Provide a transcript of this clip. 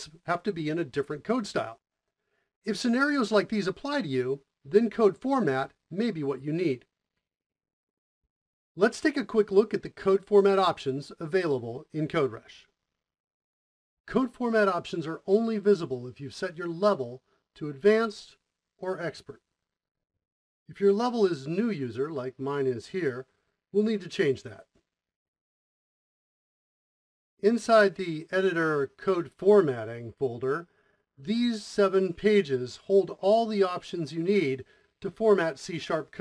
have to be in a different code style. If scenarios like these apply to you, then code format may be what you need. Let's take a quick look at the code format options available in CodeRush. Code format options are only visible if you've set your level to Advanced or Expert. If your level is New User, like mine is here, we'll need to change that. Inside the Editor Code Formatting folder, these 7 pages hold all the options you need to format C# code.